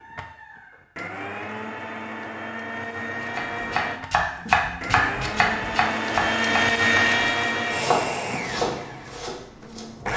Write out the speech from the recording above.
(no speech)